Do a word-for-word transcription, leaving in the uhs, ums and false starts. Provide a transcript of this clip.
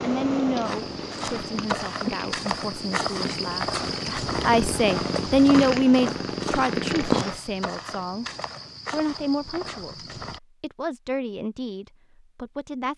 And then you know, shifting himself about and forcing a foolish laugh. I say, then you know we may try the truth of the same old song. Were not they more punctual? It was dirty indeed, but what did that